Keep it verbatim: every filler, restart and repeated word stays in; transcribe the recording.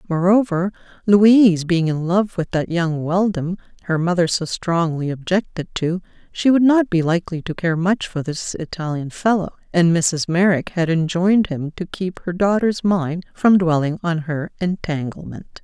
Moreover, Louise being in love with that young Weldon her mother so strongly objected to, she would not be likely to care much for this Italian fellow, and Missus Merrick had enjoined him to keep her daughter's mind from dwelling on her entanglement.